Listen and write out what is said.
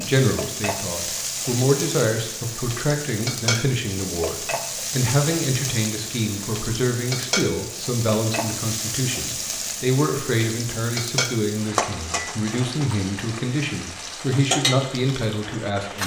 generals, they thought, were more desirous of protracting than finishing the war, and having entertained a scheme for preserving still some balance in the constitution, they were afraid of entirely subduing their king and reducing him to a condition where he should not be entitled to ask